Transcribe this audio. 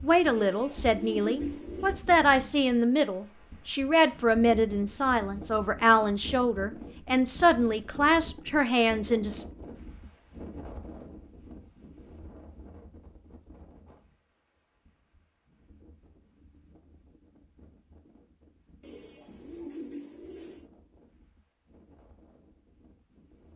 "Wait a little," said Neelie. "What's that I see in the middle?" She read for a minute in silence over Allan's shoulder, and suddenly clasped her hands into